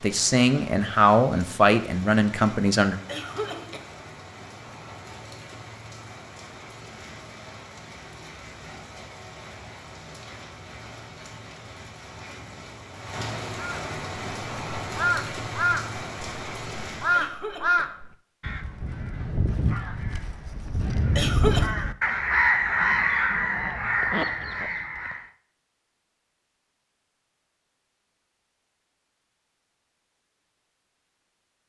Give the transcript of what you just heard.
They sing and howl and fight and run in companies under.